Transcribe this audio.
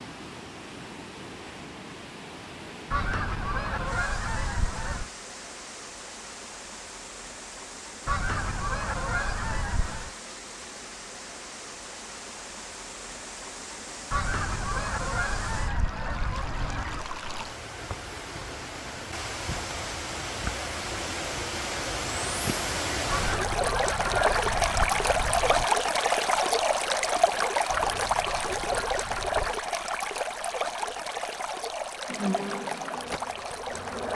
(no speech)